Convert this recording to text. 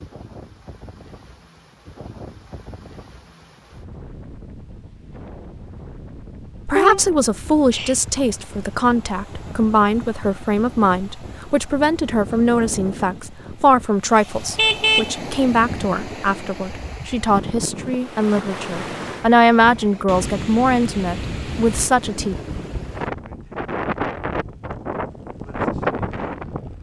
Perhaps it was a foolish distaste for the contact, combined with her frame of mind, which prevented her from noticing facts far from trifles, which came back to her afterward. She taught history and literature, and I imagined girls get more intimate with such a teacher.